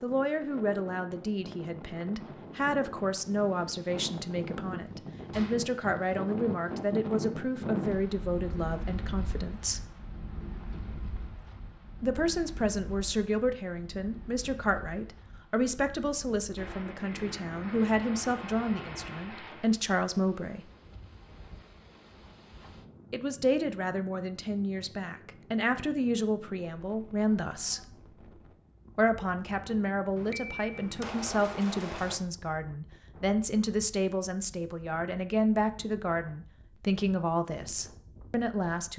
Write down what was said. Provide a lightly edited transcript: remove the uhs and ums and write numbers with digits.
The lawyer who read aloud the deed he had penned had, of course, no observation to make upon it, and Mr. Cartwright only remarked that it was a proof of very devoted love and confidence. The persons present were Sir Gilbert Harrington, Mr. Cartwright, a respectable solicitor from the country town, who had himself drawn the instrument, and Charles Mowbray. It was dated rather more than 10 years back, and after the usual preamble ran thus: Whereupon Captain Marrable lit a pipe and took himself into the parson's garden, thence into the stables and stable yard, and again back to the garden, thinking of all this. And at last,